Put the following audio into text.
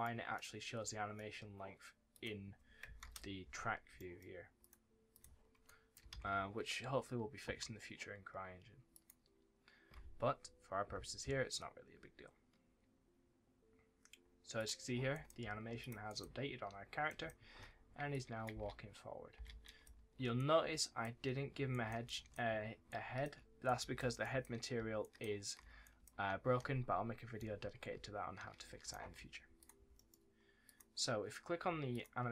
line, it actually shows the animation length in the track view here, which hopefully will be fixed in the future in CryEngine. But for our purposes here, it's not really a big deal. So as you can see here, the animation has updated on our character and is now walking forward. You'll notice I didn't give him a head. That's because the head material is broken, but I'll make a video dedicated to that on how to fix that in the future. So if you click on the animation